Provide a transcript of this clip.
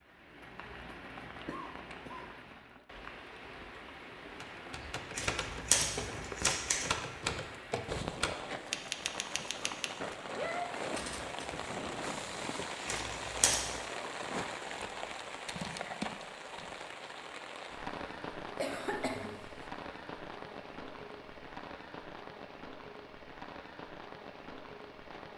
(no speech)